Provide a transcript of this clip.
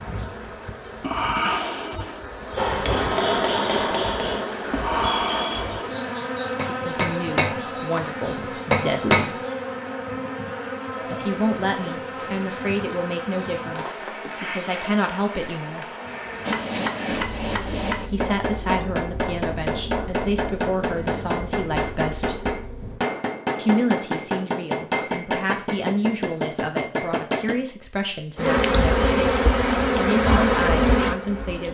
Wonderful. Deadly. If you won't let me, I am afraid it will make no difference, because I cannot help it, you know. He sat beside her on the piano bench and placed before her the songs he liked best. Humility seemed real, and perhaps the unusualness of it brought a curious expression to Nancy Web's face, and into his eyes a contemplative